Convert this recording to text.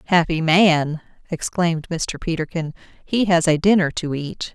"Happy man!" exclaimed Mr. Peterkin. "He has a dinner to eat."